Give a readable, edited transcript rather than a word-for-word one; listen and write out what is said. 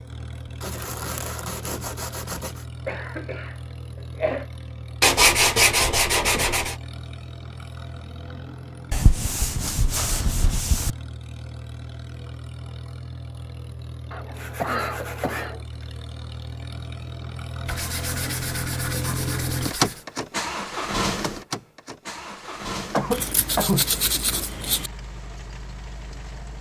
(no speech)